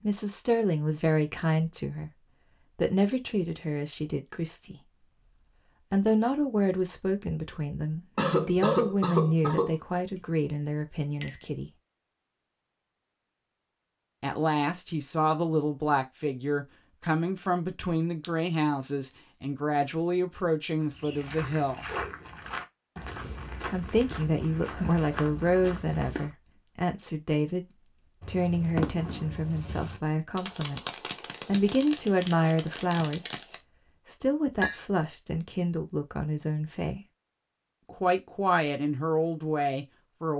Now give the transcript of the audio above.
Mrs. Sterling was very kind to her, but never treated her as she did Christie; and though not a word was spoken between them, the elder women knew that they quite agreed in their opinion of Kitty. At last he saw the little black figure coming from between the gray houses and gradually approaching the foot of the hill. "I'm thinking that you look more like a rose than ever," answered David, turning her attention from himself by a compliment, and beginning to admire the flowers, still with that flushed and kindled look on his own face. Quite quiet in her old way for a